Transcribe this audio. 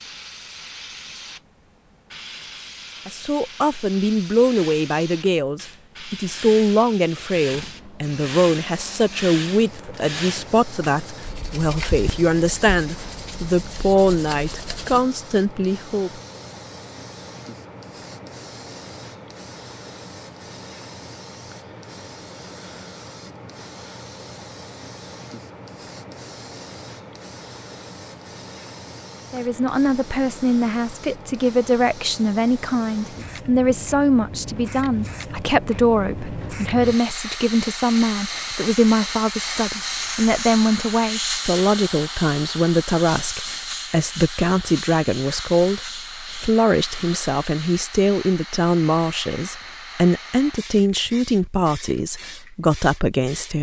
has so often been blown away by the gales. It is so long and frail, and the Rhone has such a width at this spot that, well, faith, you understand, the poor knight constantly hopes there is not another person in the house fit to give a direction of any kind, and there is so much to be done. I kept the door open, and heard a message given to some man that was in my father's study, and that then went away. Mythological times when the Tarasque, as the county dragon was called, flourished himself and his tail in the town marshes, and entertained shooting parties got up against him.